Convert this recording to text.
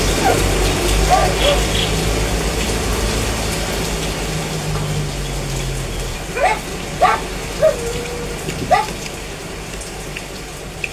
(no speech)